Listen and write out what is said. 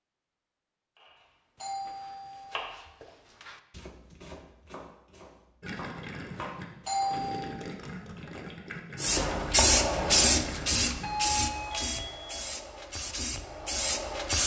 (no speech)